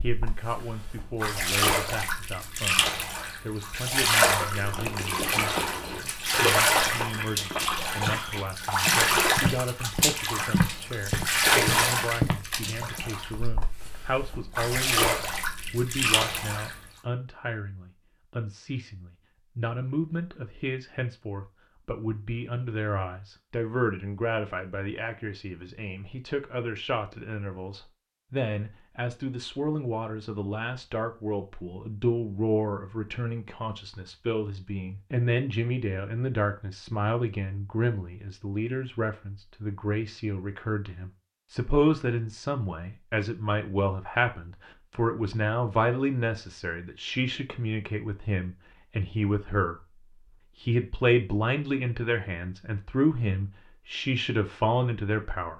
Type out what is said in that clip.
He had been caught once before and lay the passes out front. There was plenty of mountains now hidden in the future. He emerged enough to last him a second. He got up impulsively from his chair, and the blackness began to pace the room. House was already watched, would be watched now, untiringly, unceasingly. Not a movement of his henceforth, but would be under their eyes. Diverted and gratified by the accuracy of his aim, he took other shots at intervals. Then, as through the swirling waters of the last dark whirlpool, a dull roar of returning consciousness filled his being. And then Jimmie Dale, in the darkness, smiled again grimly as the leader's reference to the Gray Seal recurred to him. Suppose that in some way, as it might well have happened, for it was now vitally necessary that she should communicate with him, and he with her. He had played blindly into their hands, and through him she should have fallen into their power.